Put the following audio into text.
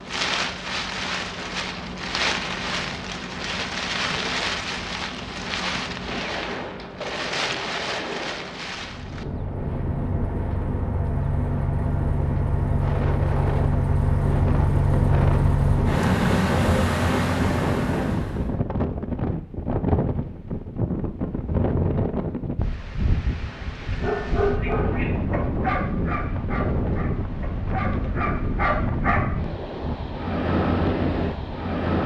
(no speech)